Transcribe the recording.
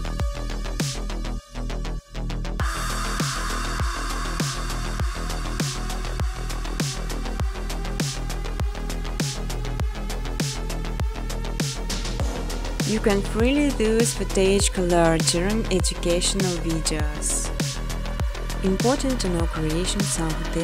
You can freely use footage color during educational videos. Important to know creation some